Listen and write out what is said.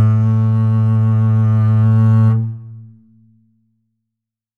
(no speech)